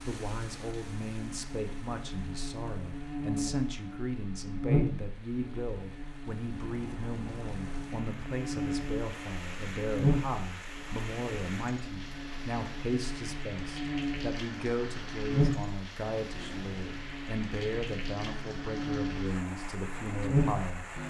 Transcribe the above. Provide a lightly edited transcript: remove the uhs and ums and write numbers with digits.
The wise old man spake much in his sorrow, and sent you greetings, and bade that ye build, when he breathed no more, on the place of his balefire, a barrow high, memorial mighty. Now haste is best, that we go to gaze on our Geatish lord, and bear the bountiful breaker of wings to the funeral pyre.